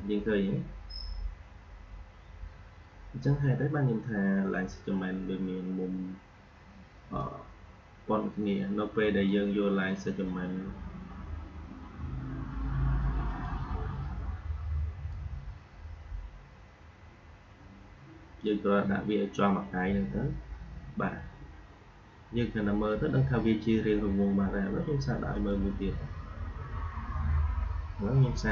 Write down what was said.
យើងឃើញទេអញ្ចឹងហេតុតែបានខ្ញុំថា line segment វាមានមុំប៉ុនគ្នានៅពេលដែលយើងយក line segment យើងត្រូវដាក់វាឲ្យជាប់មួយដៃហ្នឹងទៅបាទយើងគណមើលទៅដឹងថាវាជារាងរង្វង់បាទហើយខ្ញុំសាកដាក់ឲ្យមើលមួយទៀតហ្នឹងខ្ញុំ